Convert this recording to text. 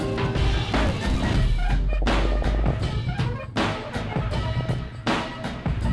(no speech)